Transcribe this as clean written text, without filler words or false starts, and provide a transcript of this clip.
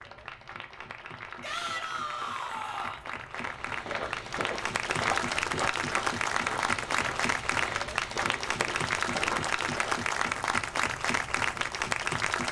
(no speech)